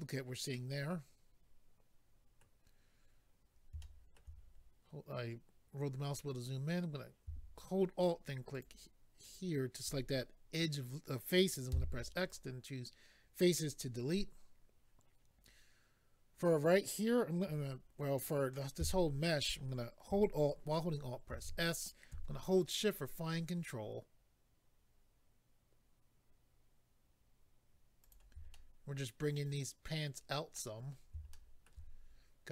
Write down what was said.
duplicate we're seeing there. I roll the mouse wheel to zoom in. I'm going to hold Alt, then click here to select that edge of faces. I'm going to press X, then choose faces to delete. For right here, I'm going to, well, for this whole mesh, I'm going to hold Alt, while holding Alt, press S. I'm going to hold Shift for Find Control. We're just bringing these pants out some.